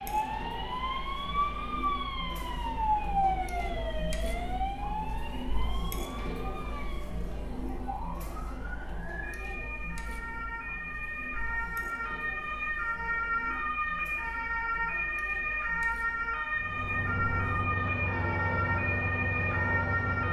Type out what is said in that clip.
(no speech)